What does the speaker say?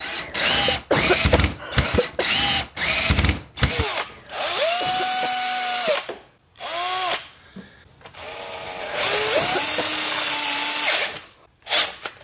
(no speech)